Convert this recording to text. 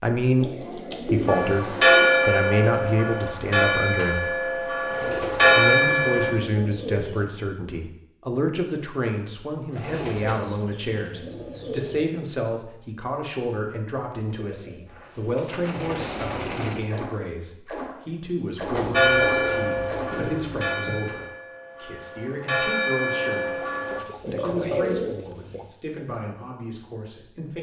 I mean," he faltered, "that I may not be able to stand up under it." And then his voice resumed its desperate certainty. A lurch of the train swung him heavily out among the chairs. To save himself, he caught a shoulder and dropped into a seat. The well-trained horse stopped and began to graze. He too was quivering with fatigue, but his fright was over. Kiss, dear, and take your old shirt off. It was a graceful woman, stiffened by an obvious corset, and